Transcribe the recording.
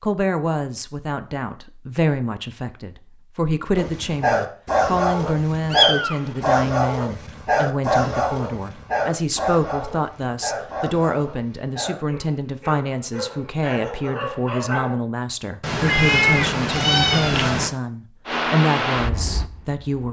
Colbert was, without doubt, very much affected, for he quitted the chamber, calling Bernouin to attend to the dying man, and went into the corridor. As he spoke or thought thus, the door opened, and the Superintendent of Finances, Fouquet, appeared before his nominal master. They paid attention to one plain, son, and that was that you were